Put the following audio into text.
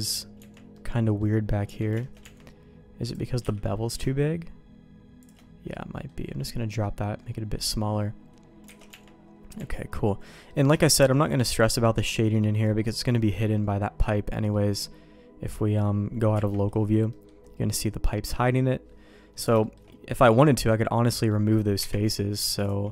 is kind of weird back here. Is it because the bevel's too big? Yeah, it might be. I'm just going to drop that, make it a bit smaller. Okay, cool. And like I said, I'm not going to stress about the shading in here because it's going to be hidden by that pipe anyways. If we go out of local view, you're going to see the pipes hiding it. So if I wanted to, I could honestly remove those faces. So